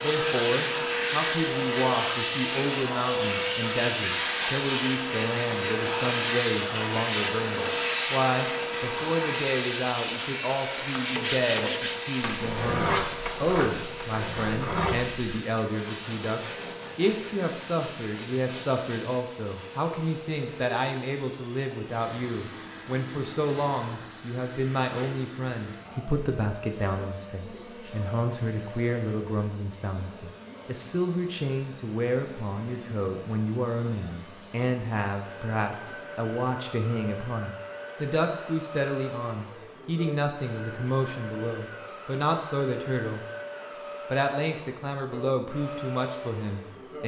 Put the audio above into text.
Therefore, how could we walk with you over mountains and deserts till we reach the land where the sun's rays no longer burn? Why, before the day was out, we should all three be dead of fatigue and hunger." "Oh, my friend," answered the elder of the two ducks, "if you have suffered, we have suffered also. How can you think that I am able to live without you, when for so long you have been my only friend?" He put the basket down on the stake, and Hans heard a queer little grumbling sound and said, "A silver chain to wear upon your coat when you are a man, and have, perhaps, a watch to hang upon it." The ducks flew steadily on, heeding nothing of the commotion below, but not so the turtle. But at length the clamor below proved too much for him,